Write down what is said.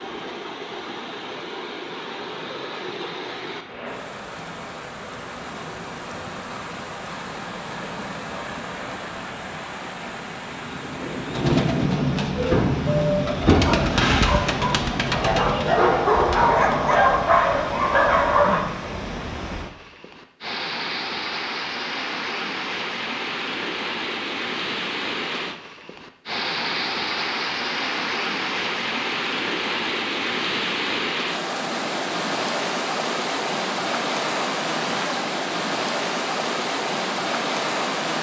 (no speech)